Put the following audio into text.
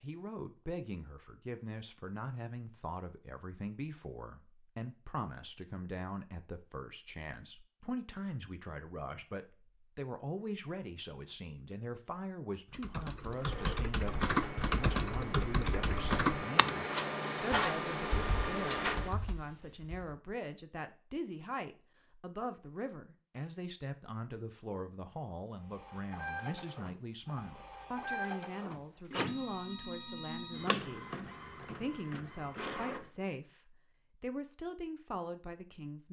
He wrote begging her forgiveness for not having thought of everything before, and promised to come down at the first chance. 20 times we tried to rush, but they were always ready, so it seemed, and their fire was too hot for us to stand up unless we wanted to do the other side. So bad was it with the air, walking on such a narrow bridge at that dizzy height above the river. As they stepped onto the floor of the hall and looked round, Mrs. Knightley smiled. Doctor and his animals were going along towards the land of the monkeys, thinking themselves quite safe. They were still being followed by the king's